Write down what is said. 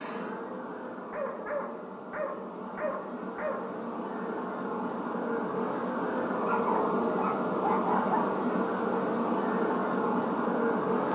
(no speech)